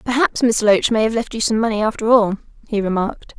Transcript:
"Perhaps Miss Loach may have left you some money after all," he remarked.